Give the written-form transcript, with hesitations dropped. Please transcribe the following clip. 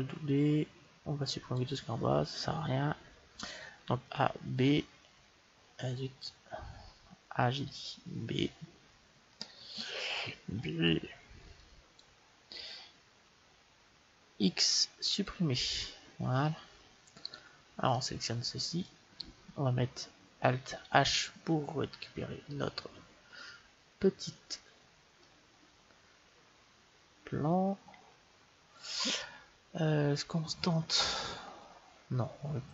doubler, on va supprimer tout ce qui est en bas, ça sert à rien. Donc A, B, A, j'ai dit B, B, X supprimé. Voilà. Alors on sélectionne ceci, on va mettre Alt H pour récupérer notre petite plan. Constante, non,